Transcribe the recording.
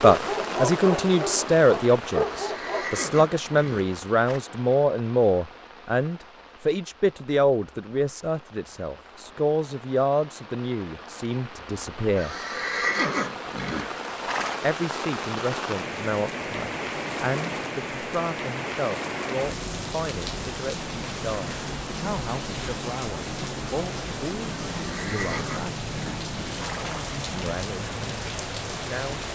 But, as he continued to stare at the objects, the sluggish memories roused more and more, and, for each bit of the old that reasserted itself, scores of yards of the new seemed to disappear. Every seat in the restaurant was now occupied, and the proprietor himself brought the finest cigarettes and cigars. The cow house had a flower, for all belonged back to Granny. Now,